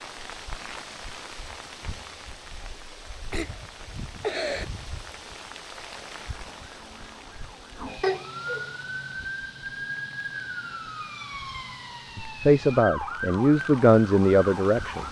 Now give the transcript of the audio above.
Face about and use the guns in the other direction.